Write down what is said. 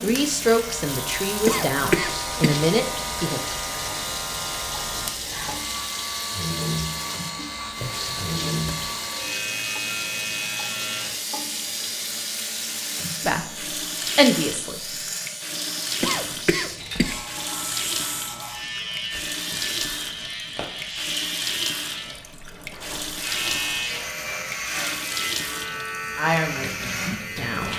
3 strokes and the tree was down. In a minute, he had... back, enviously. Iron Man down.